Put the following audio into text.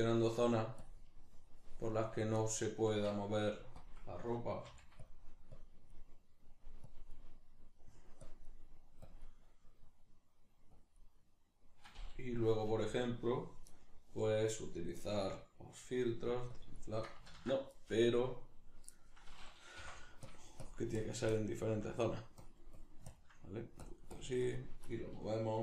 Generando zonas por las que no se pueda mover la ropa. Y luego, por ejemplo, puedes utilizar los filtros, no, pero que tiene que ser en diferentes zonas, ¿vale? Así, y lo movemos.